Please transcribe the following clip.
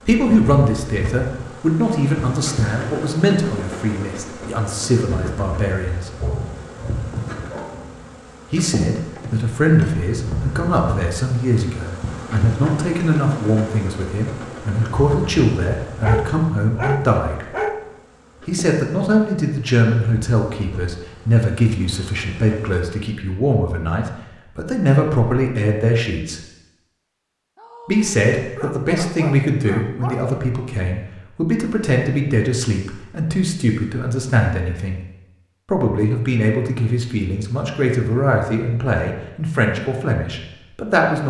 People who run this theatre would not even understand what was meant by a free list, the uncivilized barbarians. He said that a friend of his had gone up there some years ago and had not taken enough warm things with him and had caught a chill there and had come home and died. He said that not only did the German hotel keepers never give you sufficient bedclothes to keep you warm overnight, but they never properly aired their sheets. B said that the best thing we could do when the other people came would be to pretend to be dead asleep and too stupid to understand anything. Probably have been able to give his feelings much greater variety and play in French or Flemish, but that was not